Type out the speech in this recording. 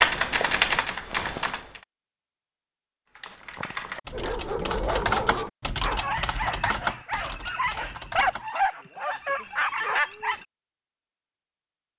(no speech)